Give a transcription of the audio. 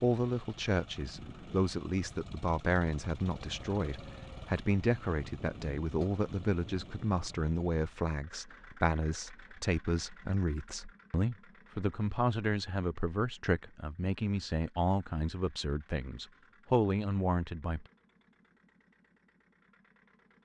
All the little churches, those at least that the barbarians had not destroyed, had been decorated that day with all that the villagers could muster in the way of flags, banners, tapers, and wreaths. For the compositors have a perverse trick of making me say all kinds of absurd things, wholly unwarranted by